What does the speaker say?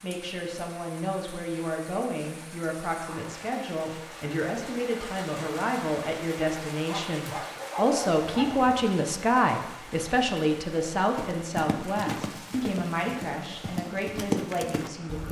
Make sure someone knows where you are going, your approximate schedule, and your estimated time of arrival at your destination. Also, keep watching the sky, especially to the south and southwest. Came a mighty crash, and a great blaze of lightning seemed to